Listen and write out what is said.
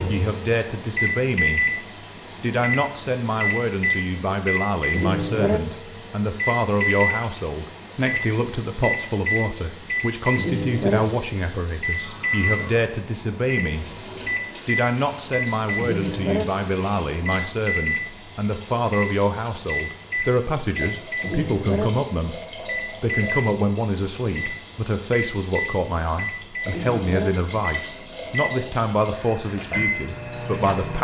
Ye have dared to disobey me. Did I not send my word unto you by Bilali, my servant, and the father of your household? Next he looked at the pots full of water, which constituted our washing apparatus. Ye have dared to disobey me. Did I not send my word unto you by Bilali, my servant, and the father of your household? There are passages, people can come up them. They can come up when one is asleep, but her face was what caught my eye, and held me as in a vice, not this time by the force of its beauty, but by the